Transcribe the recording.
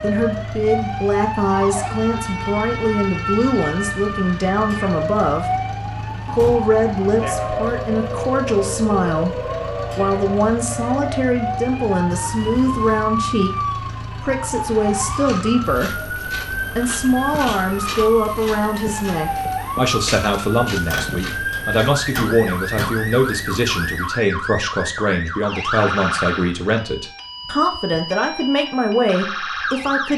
Then her big black eyes glance brightly into blue ones looking down from above. Full red lips part in a cordial smile, while the one solitary dimple in the smooth round cheek pricks its way still deeper, and small arms go up around his neck. I shall set out for London next week, and I must give you warning that I feel no disposition to retain Thrushcross Grange beyond the 12 months I agreed to rent it. Confident that I could make my way if I could